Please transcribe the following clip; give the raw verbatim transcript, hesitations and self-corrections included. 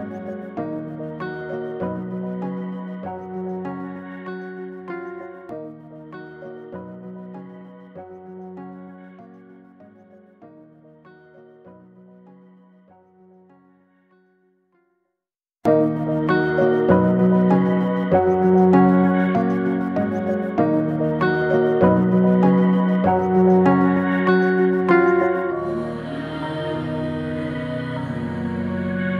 (no speech)